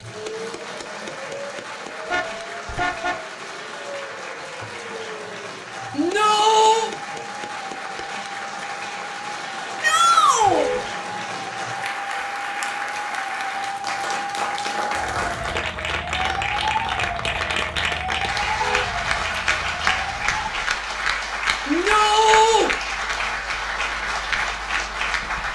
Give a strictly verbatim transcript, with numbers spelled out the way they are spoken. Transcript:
No! No! No!